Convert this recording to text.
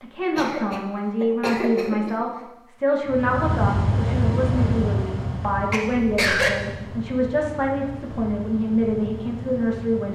I can't help telling Wendy when I pleased myself. Still, she would not look up, but she was listening eagerly. It was Wendy, I would say, and she was just slightly disappointed when he admitted that he came to the nursery window